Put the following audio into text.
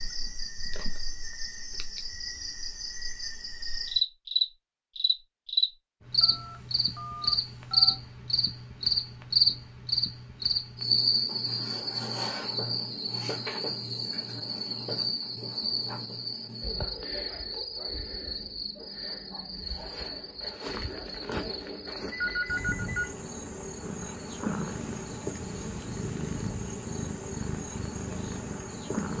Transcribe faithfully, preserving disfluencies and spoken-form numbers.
(no speech)